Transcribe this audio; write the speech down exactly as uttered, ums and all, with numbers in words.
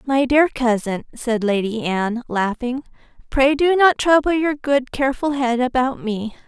"My dear cousin," said Lady Anne, laughing, "pray do not trouble your good careful head about me.